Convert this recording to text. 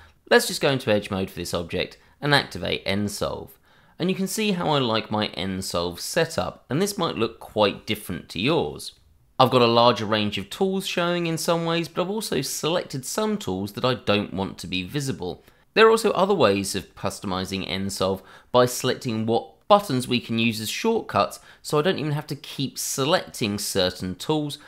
Let's just go into Edge mode for this object and activate NSolve. And you can see how I like my NSolve setup, and this might look quite different to yours. I've got a larger range of tools showing in some ways, but I've also selected some tools that I don't want to be visible. There are also other ways of customizing NSolve by selecting what buttons we can use as shortcuts, so I don't even have to keep selecting certain tools,